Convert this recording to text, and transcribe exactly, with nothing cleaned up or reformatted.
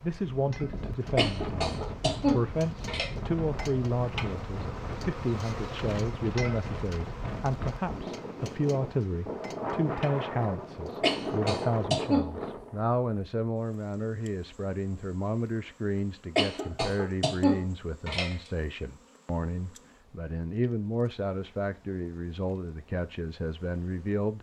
This is wanted to defend for offence two or three large mortars, fifteen hundred shells with all necessaries, and perhaps a few artillery, two ten-inch howitzers with a thousand shells. Now in a similar manner he is spreading thermometer screens to get comparative readings with the home station. Morning, but an even more satisfactory result of the catches has been revealed